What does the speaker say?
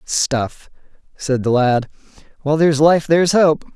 "Stuff," said the lad. "While there's life, there's hope.